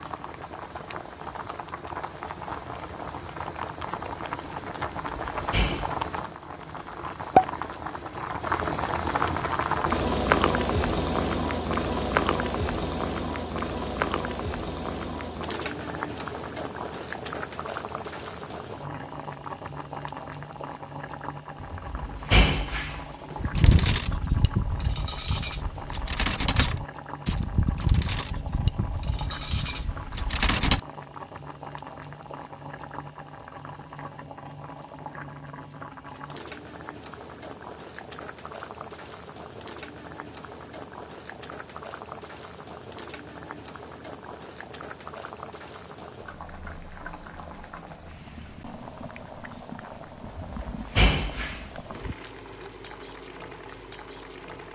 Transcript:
(no speech)